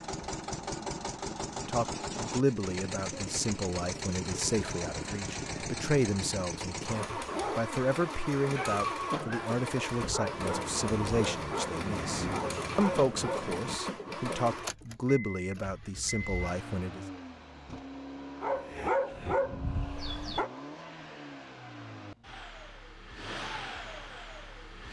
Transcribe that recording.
talked glibly about the simple life when it was safely out of reach, betray themselves in camp by forever peering about for the artificial excitements of civilization which they miss. Some folks, of course, who talked glibly about the simple life when it is